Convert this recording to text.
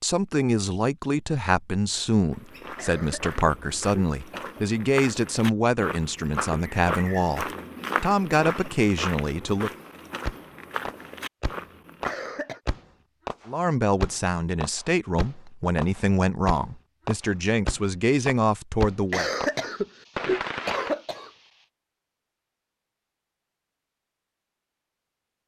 "Something is likely to happen soon," said Mr. Parker suddenly, as he gazed at some weather instruments on the cabin wall. Tom got up occasionally to look. Alarm bell would sound in his stateroom when anything went wrong. Mr. Jenks was gazing off toward the west.